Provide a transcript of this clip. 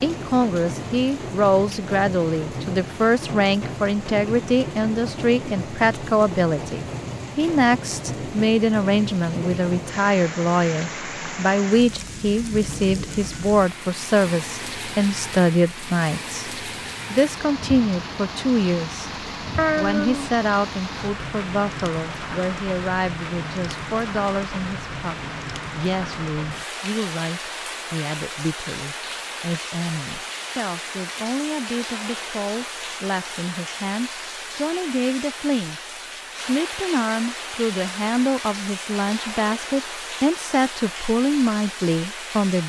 In Congress, he rose gradually to the first rank for integrity, industry, and practical ability. He next made an arrangement with a retired lawyer, by which he received his board for service and studied nights. This continued for 2 years. When he set out on foot for Buffalo, where he arrived with just $4 in his pocket. "Yes, Louis, you were right," he added bitterly, as Annie felt with only a bit of the coal left in his hand, Johnny gave the fling, slipped an arm through the handle of his lunch basket, and set to pulling mightily on the